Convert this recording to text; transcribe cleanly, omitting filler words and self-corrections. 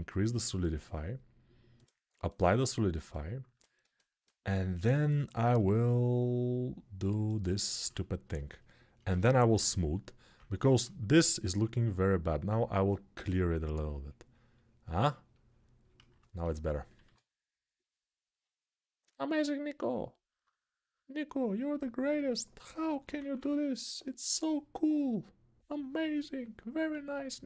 increase the solidify, apply the solidify, and then I will do this stupid thing. And then I will smooth, because this is looking very bad. Now I will clear it a little bit. Now it's better. Amazing, Nico! Nico, you're the greatest! How can you do this? It's so cool! Amazing! Very nice!